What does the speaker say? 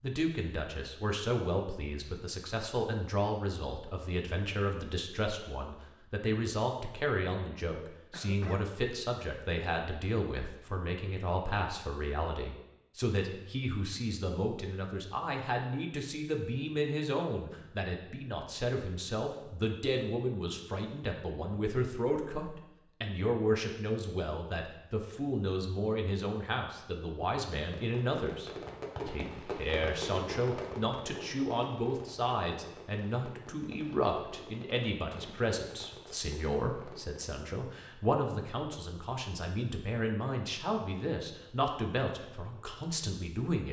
The Duke and Duchess were so well pleased with the successful and droll result of the adventure of the Distressed One, that they resolved to carry on the joke, seeing what a fit subject they had to deal with for making it all pass for reality. So that he who sees the mote in another's eye had need to see the beam in his own, that it be not said of himself, "The dead woman was frightened at the one with her throat cut." And your worship knows well that the fool knows more in his own house than the wise man in another's. Take care, Sancho, not to chew on both sides, and not to erupt in anybody's presence. "Señor," said Sancho, "one of the counsels and cautions I mean to bear in mind shall be this, not to belch, for I'm constantly doing it.